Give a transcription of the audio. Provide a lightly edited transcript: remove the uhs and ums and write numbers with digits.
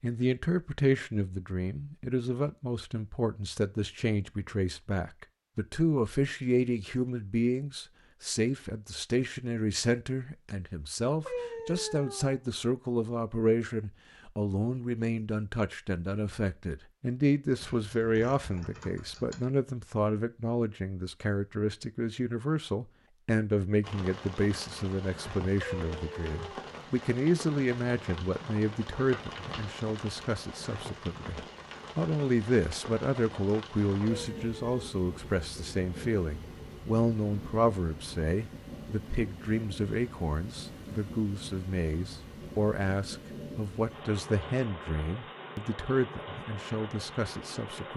In the interpretation of the dream, it is of utmost importance that this change be traced back. The two officiating human beings, safe at the stationary center, and himself, just outside the circle of operation, alone remained untouched and unaffected. Indeed, this was very often the case, but none of them thought of acknowledging this characteristic as universal, and of making it the basis of an explanation of the dream. We can easily imagine what may have deterred them, and shall discuss it subsequently. Not only this, but other colloquial usages also express the same feeling. Well-known proverbs say, "The pig dreams of acorns, the goose of maize," or ask, "Of what does the hen dream?" Deterred them, and shall discuss it subsequently.